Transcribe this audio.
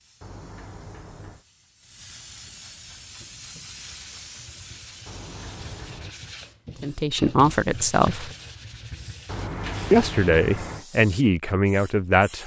Temptation offered itself yesterday, and he, coming out of that